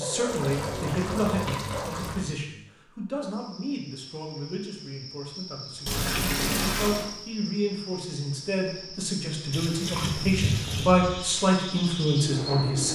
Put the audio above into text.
Certainly the hypnotic physician, who does not need the strong religious reinforcement of the suggestion, he reinforces instead the suggestibility of the patient by slight influences on his